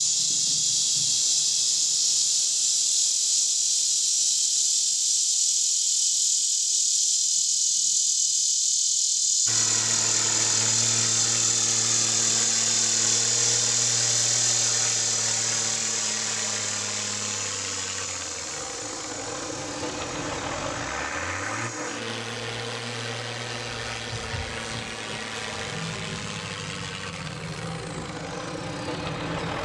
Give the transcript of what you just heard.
(no speech)